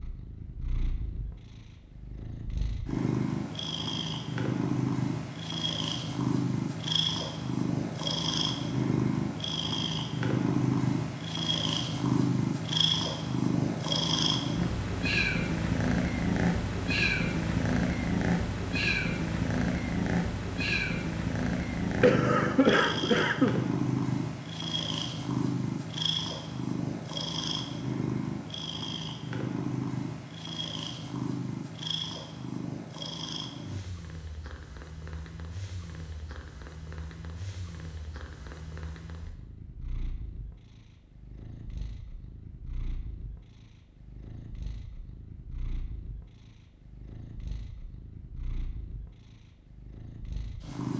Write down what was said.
(no speech)